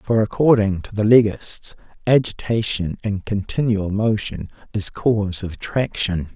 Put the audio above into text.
For according to the legists, agitation and continual motion is cause of traction.